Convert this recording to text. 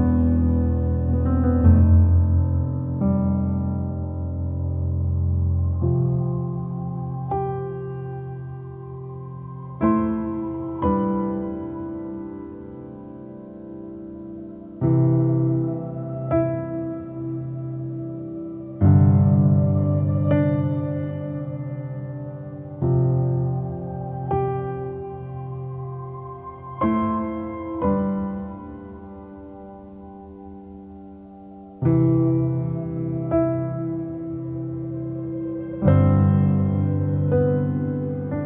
(no speech)